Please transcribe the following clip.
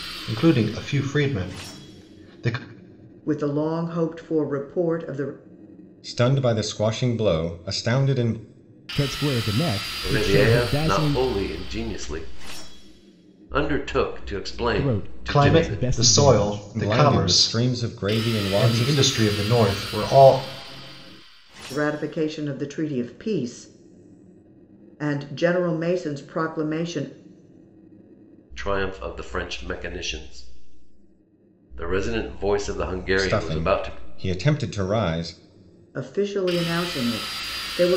including a few freedmen. With the long-hoped-for report of the... Stunned by the squashing blow, astounded and... Cut square at the neck, Medvedev, not wholly ingeniously, undertook to explain to climate, the soil, the commerce, streams of gravy and the industry of the North were all... Ratification of the Treaty of Peace and General Mason's proclamation... Triumph of the French mechanicians. The resonant voice of the Hungarian was about to... He attempted to rise. Officially announcing it.